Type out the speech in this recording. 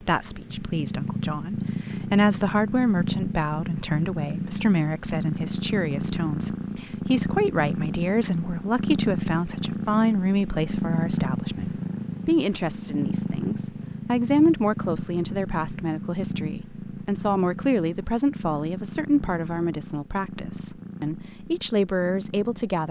"That speech pleased Uncle John, and as the hardware merchant bowed and turned away, Mr. Merrick said in his cheeriest tones, "He's quite right, my dears, and we're lucky to have found such a fine, roomy place for our establishment." Being interested in these things, I examined more closely into their past medical history, and saw more clearly the present folly of a certain part of our medicinal practice. Each laborer is able to gather